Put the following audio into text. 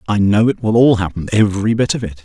I know it will all happen, every bit of it.